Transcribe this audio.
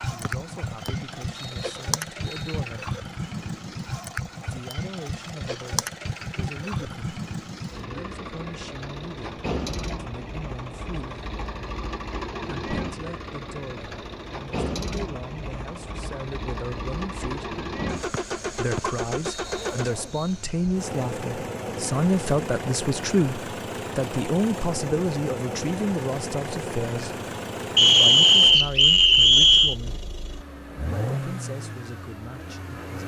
She's also happy because she has someone to adore her. The adoration of others is a lubricant. The words of her machine are needed to make them run freely. And Petia adored her. Almost all day long, the house resounded with her running feet, their cries, and their spontaneous laughter. Sonia felt that this was true, that the only possibility of retrieving the Rostovs' affairs was by Nicholas marrying a rich woman. The princess was a good match.